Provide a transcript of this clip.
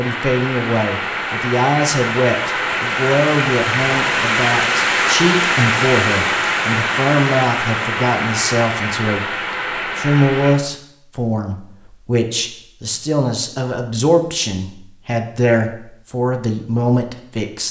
fading away, but the eyes had wept. A glow that hung about cheek and forehead, and the firm mouth had forgotten itself into a tremulous form, which the stillness of absorption had there for the moment fixed.